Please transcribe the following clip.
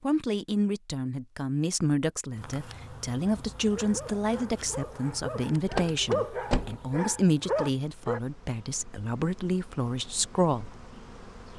Promptly in return had come Miss Murdoch's letter telling of the children's delighted acceptance of the invitation, and almost immediately had followed Patty's elaborately flourished scrawl.